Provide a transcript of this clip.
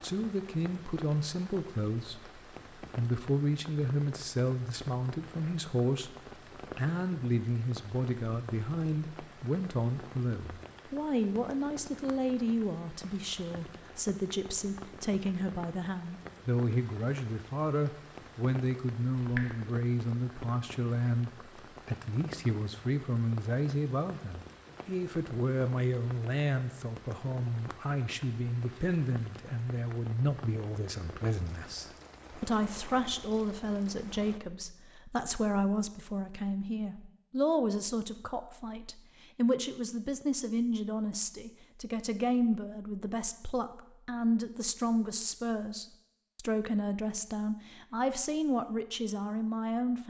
So the king put on simple clothes, and before reaching the home itself dismounted from his horse, and leaving his bodyguard behind, went on alone. "Why, what a nice little lady you are, to be sure," said the gypsy, taking her by the hand. Though he grudged the father when they could no longer graze on the pasture land, at least he was free from anxiety about them. "If it were my own land," thought Pahom, "I should be independent, and there would not be all this unpleasantness. But I thrashed all the fellows at Jacob's. That's where I was before I came here." Law was a sort of cock fight, in which it was the business of injured honesty to get a game bird with the best pluck and the strongest spurs. Stroking her dress down, "I've seen what riches are in my own